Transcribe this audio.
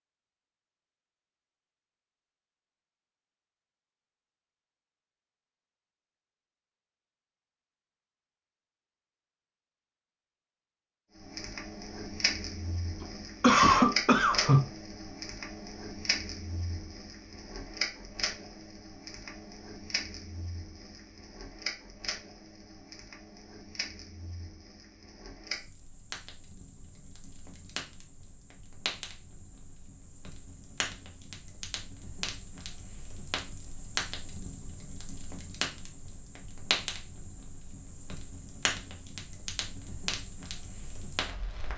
(no speech)